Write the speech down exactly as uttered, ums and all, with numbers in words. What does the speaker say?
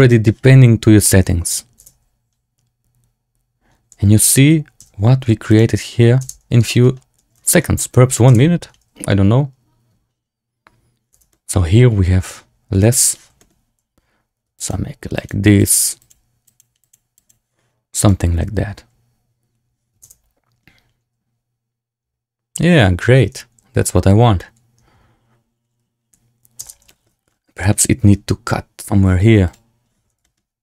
already depending to your settings. And you see what we created here in few seconds, perhaps one minute, I don't know. So here we have less. So I make it like this, something like that. Yeah, great. That's what I want. Perhaps it needs to cut somewhere here.